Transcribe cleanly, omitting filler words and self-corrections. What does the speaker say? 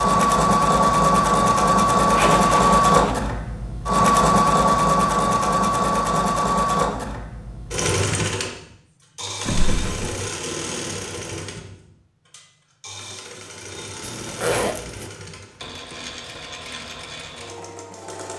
(no speech)